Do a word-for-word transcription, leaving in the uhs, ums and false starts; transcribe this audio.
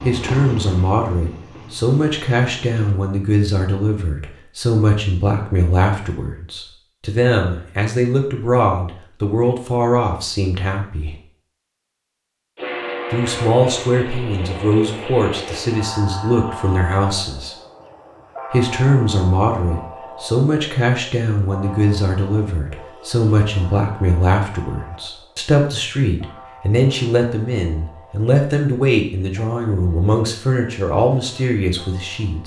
His terms are moderate, so much cash down when the goods are delivered, so much in blackmail afterwards. To them, as they looked abroad, the world far off seemed happy. Through small square panes of rose quartz the citizens looked from their houses. His terms are moderate, so much cash down when the goods are delivered, so much in blackmail afterwards. Up the street, and then she let them in, and left them to wait in the drawing room amongst furniture all mysterious with sheets.